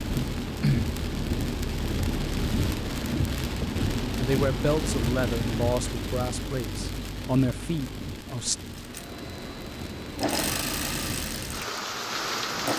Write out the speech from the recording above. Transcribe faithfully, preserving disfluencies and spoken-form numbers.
And they wear belts of leather embossed with brass plates. On their feet are st-